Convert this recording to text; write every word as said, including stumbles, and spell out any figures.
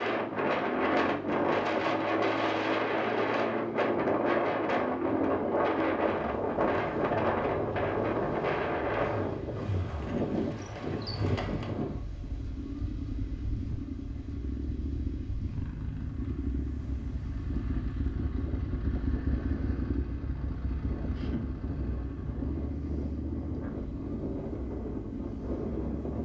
(no speech)